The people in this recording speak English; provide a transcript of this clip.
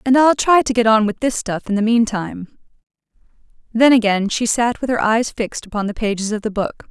and I'll try to get on with this stuff in the meantime." Then again she sat with her eyes fixed upon the pages of the book,